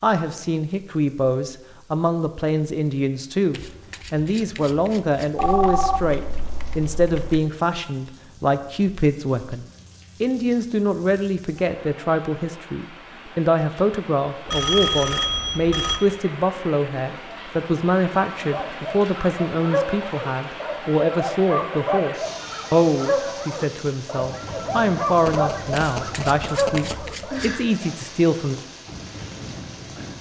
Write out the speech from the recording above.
I have seen hickory bows among the Plains Indians too, and these were longer and always straight, instead of being fashioned like Cupid's weapon. Indians do not readily forget their tribal history, and I have photographed a war bonnet made of twisted buffalo hair that was manufactured before the present owner's people had, or ever saw, the horse. Oh, he said to himself, I am far enough now, and I shall sleep. It's easy to steal from